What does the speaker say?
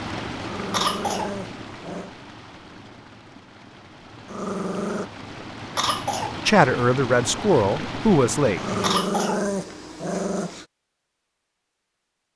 Chatterer the red squirrel, who was late.